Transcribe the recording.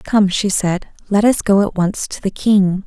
"Come," she said, "let us go at once to the king."